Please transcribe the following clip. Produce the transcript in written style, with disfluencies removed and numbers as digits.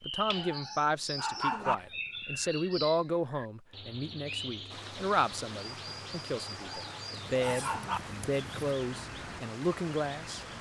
but Tom gave him 5 cents to keep quiet and said we would all go home and meet next week and rob somebody and kill some people. A bed, bedclothes, and a looking glass,